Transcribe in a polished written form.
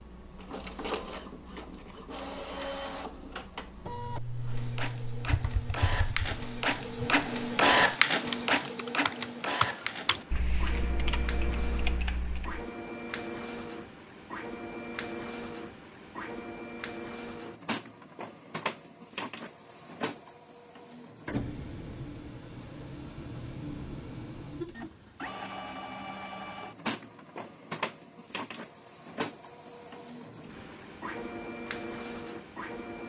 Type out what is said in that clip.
(no speech)